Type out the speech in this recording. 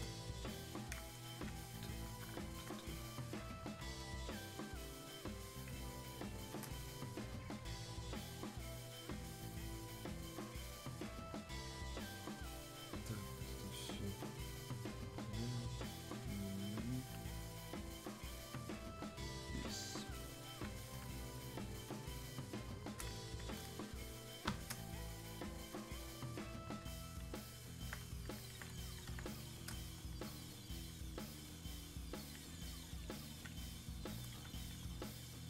(no speech)